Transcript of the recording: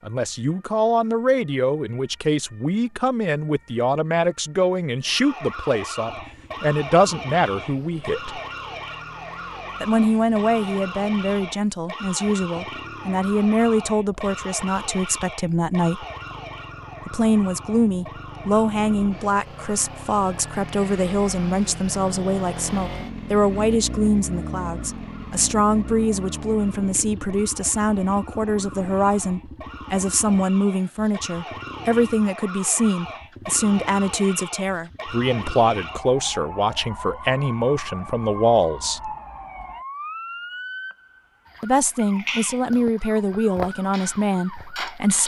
Unless you call on the radio, in which case we come in with the automatics going and shoot the place up, and it doesn't matter who we hit. That when he went away he had been very gentle, as usual, and that he had merely told the portress not to expect him that night. The plain was gloomy. Low-hanging, black, crisp fogs crept over the hills and wrenched themselves away like smoke. There were whitish gleams in the clouds. A strong breeze which blew in from the sea produced a sound in all quarters of the horizon, as of someone moving furniture. Everything that could be seen assumed attitudes of terror. Brian plodded closer, watching for any motion from the walls. The best thing is to let me repair the wheel like an honest man, and